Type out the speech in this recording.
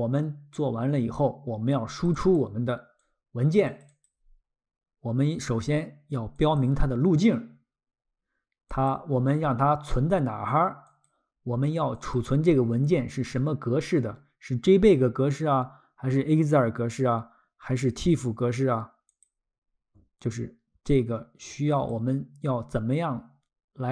我们做完了以后，我们要输出我们的文件。我们首先要标明它的路径，我们让它存在哪儿？我们要储存这个文件是什么格式的？是 JPEG 格式啊，还是 XR 格式啊，还是 TIFF 格式啊？就是这个需要我们要怎么样